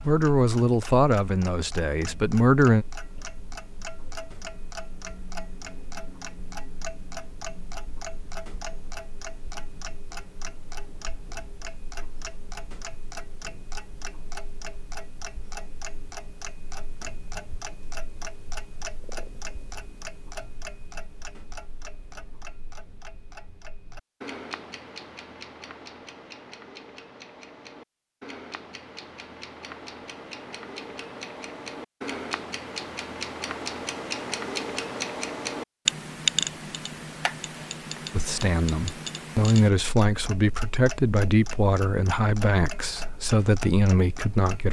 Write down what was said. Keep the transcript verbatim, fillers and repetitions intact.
Murder was little thought of in those days, but murder in withstand them, knowing that his flanks would be protected by deep water and high banks so that the enemy could not get